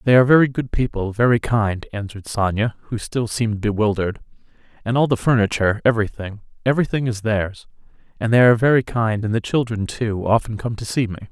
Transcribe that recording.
"They are very good people, very kind," answered Sonia, who still seemed bewildered. "And all the furniture, everything is theirs. And they are very kind, and the children, too, often come to see me."